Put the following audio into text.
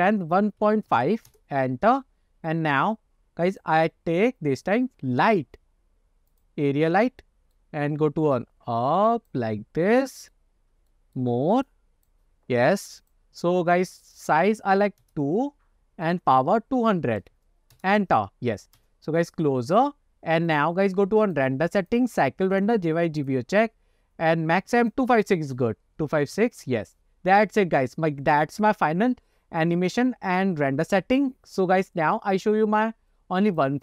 and 1.5, enter. And now guys, I take this time light, area light, and go to on up like this, more, yes. So guys, size I like 2 and power 200, enter, yes. So guys, closer, and now guys go to on render settings, cycle render, JY GPU check, and max time 256 is good, 256, yes. That's it guys, that's my final animation and render setting. So guys, now I show you my only one